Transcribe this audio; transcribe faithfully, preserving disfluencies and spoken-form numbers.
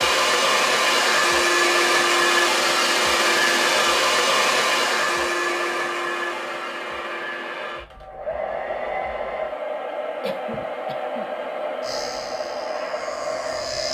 (no speech)